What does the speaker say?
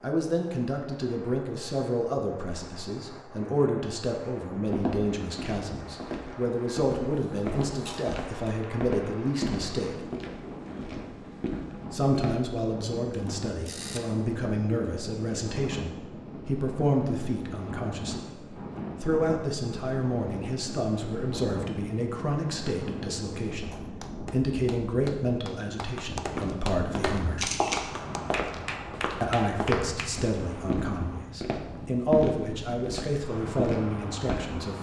I was then conducted to the brink of several other precipices and ordered to step over many dangerous chasms, where the result would have been instant death if I had committed the least mistake. Sometimes, while absorbed in study, or on becoming nervous at recitation, he performed the feat unconsciously. Throughout this entire morning, his thumbs were observed to be in a chronic state of dislocation, indicating great mental agitation on the part of the owner. Eye fixed steadily on Conway's, in all of which I was faithfully following the instructions of